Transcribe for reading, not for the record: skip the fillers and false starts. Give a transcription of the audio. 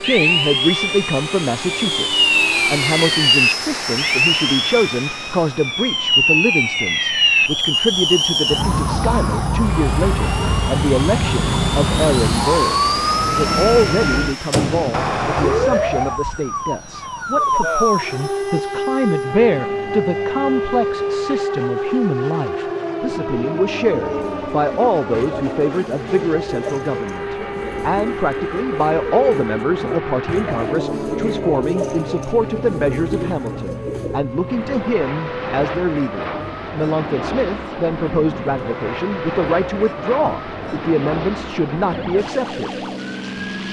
King had recently come from Massachusetts, and Hamilton's insistence that he should be chosen caused a breach with the Livingstons, which contributed to the defeat of Schuyler 2 years later, and the election of Aaron Burr. It had already become involved with the assumption of the state debts. What proportion does climate bear to the complex system of human life? This opinion was shared by all those who favored a vigorous central government, and practically by all the members of the party in Congress which was forming in support of the measures of Hamilton, and looking to him as their leader. Melancthon Smith then proposed ratification with the right to withdraw if the amendments should not be accepted.